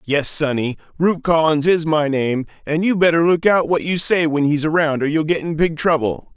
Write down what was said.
Yes, Sonny, Root Collins is my name, and you better look out what you say when he's around or you'll get in big trouble.